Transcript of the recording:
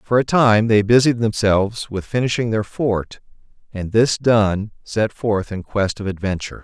For a time they busied themselves with finishing their fort, and this done, set forth in quest of adventure.